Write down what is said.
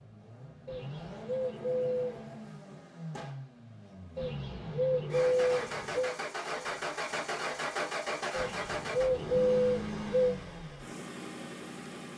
(no speech)